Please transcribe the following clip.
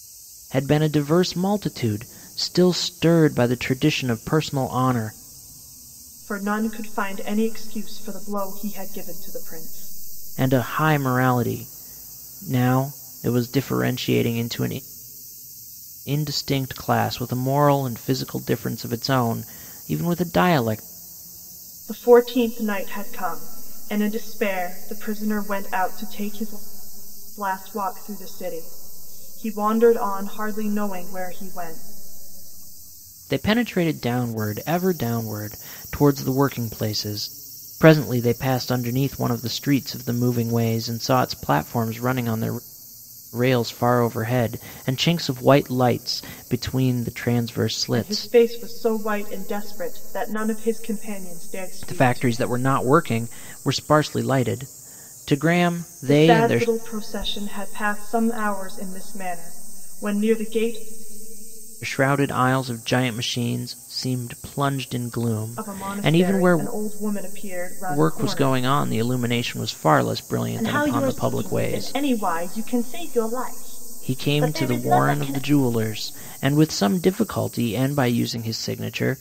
had been a diverse multitude, still stirred by the tradition of personal honor. For none could find any excuse for the blow he had given to the prince. And a high morality. Now it was differentiating into an indistinct class with a moral and physical difference of its own, even with a dialect. The 14th night had come, and in despair the prisoner went out to take his last walk through the city. He wandered on, hardly knowing where he went. They penetrated downward, ever downward, towards the working places. Presently they passed underneath one of the streets of the moving ways and saw its platforms running on their rails far overhead, and chinks of white lights between the transverse slits. And his face was so white and desperate that none of his companions dared speak. The factories that were not working were sparsely lighted. To Graham, they and their little procession had passed some hours in this manner, when near the gate the shrouded aisles of giant machines seemed plunged in gloom, and even where an old woman appeared work was going on, the illumination was far less brilliant than upon the public ways. In any wise you can save your life. He came to the warren of the jewelers, and with some difficulty, and by using his signature,